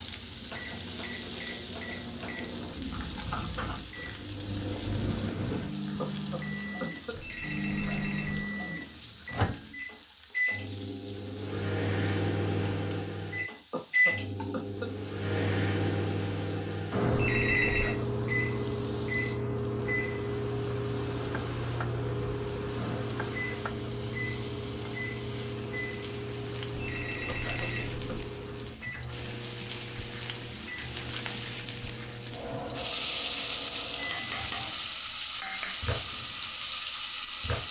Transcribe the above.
(no speech)